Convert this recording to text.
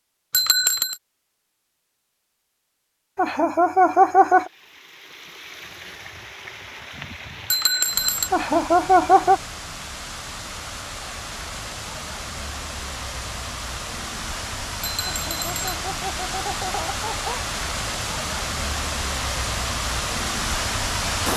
(no speech)